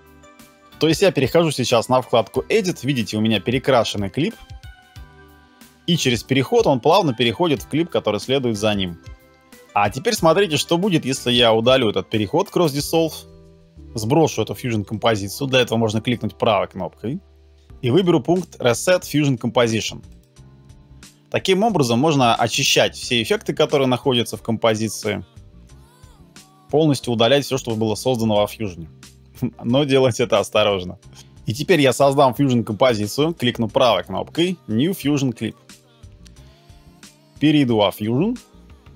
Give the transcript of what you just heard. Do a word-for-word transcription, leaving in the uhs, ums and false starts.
То есть я перехожу сейчас на вкладку Edit, видите, у меня перекрашенный клип, и через переход он плавно переходит в клип, который следует за ним. А теперь смотрите, что будет, если я удалю этот переход Cross Dissolve, сброшу эту Fusion композицию. Для этого можно кликнуть правой кнопкой и выберу пункт Reset Fusion Composition. Таким образом можно очищать все эффекты, которые находятся в композиции, полностью удалять все, что было создано во Fusion. Но делать это осторожно. И теперь я создам Fusion композицию, кликну правой кнопкой New Fusion Clip. Перейду во Fusion.